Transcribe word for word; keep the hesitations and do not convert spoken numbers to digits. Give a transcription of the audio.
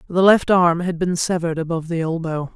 The left arm had been severed above the elbow.